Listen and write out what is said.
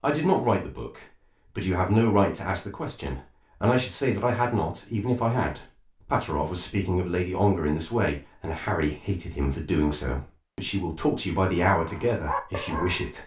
I did not write the book, but you have no right to ask the question, and I should say that I had not, even if I had." Pateroff was speaking of Lady Ongar in this way, and Harry hated him for doing so. "She will talk to you by the hour together, if you wish it.